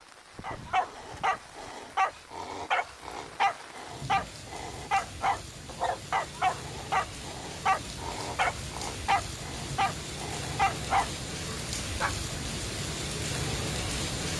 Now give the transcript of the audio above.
(no speech)